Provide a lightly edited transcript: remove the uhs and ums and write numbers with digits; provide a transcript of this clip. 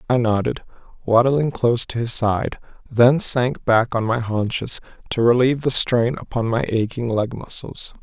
I nodded, waddling close to his side, then sank back on my haunches to relieve the strain upon my aching leg muscles.